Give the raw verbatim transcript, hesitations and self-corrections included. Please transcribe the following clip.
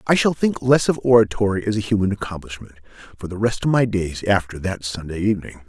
I shall think less of oratory as a human accomplishment for the rest of my days after that Sunday evening.